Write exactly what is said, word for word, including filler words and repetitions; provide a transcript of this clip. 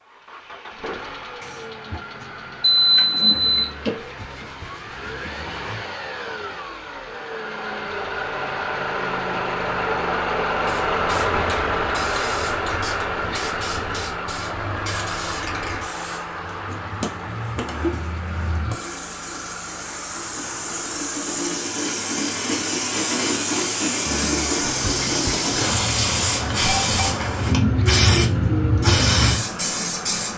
(no speech)